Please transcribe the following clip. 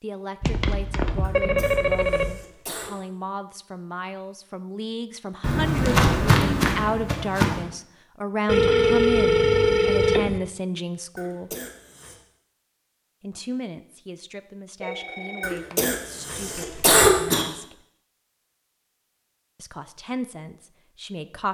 The electric lights of Broadway were glowing, calling moths from miles, from leagues, from hundreds of leagues out of darkness around to come in and attend the singeing school. In 2 minutes, he had stripped the mustache clean away from that stupid mask. This cost 10 cents. She made coffee